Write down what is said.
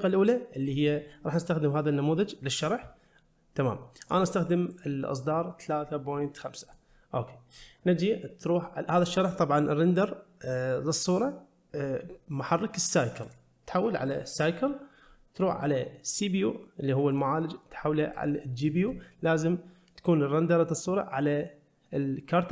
الأولى اللي هي راح نستخدم هذا النموذج للشرح. تمام، أنا استخدم الإصدار 3.5. أوكي، نجي تروح هذا الشرح. طبعا الرندر للصورة محرك السايكل، تحول على السايكل، تروح على CPU اللي هو المعالج، تحوله على الجي بي يو. لازم تكون الرندرة الصورة على الكارت